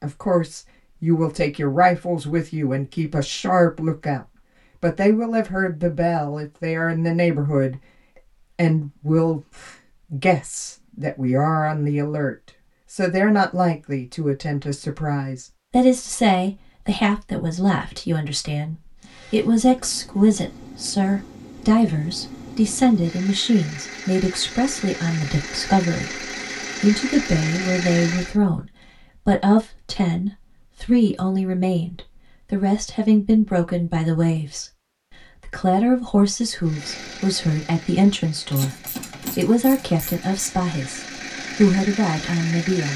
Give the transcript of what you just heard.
Of course, you will take your rifles with you and keep a sharp lookout, but they will have heard the bell if they are in the neighborhood and will guess that we are on the alert, so they're not likely to attempt a surprise. That is to say, the half that was left, you understand. It was exquisite, sir. Divers descended in machines made expressly on the Discovery into the bay where they were thrown, but of 10, 3 only remained, the rest having been broken by the waves. The clatter of horses' hoofs was heard at the entrance door. It was our captain of Spahis, who had arrived on Media.